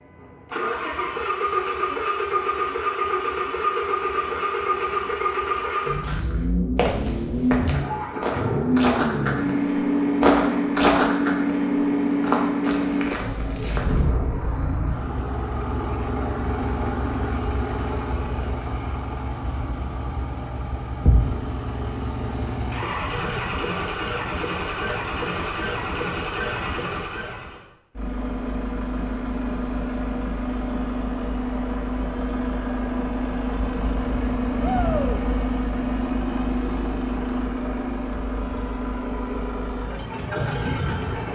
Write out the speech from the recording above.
(no speech)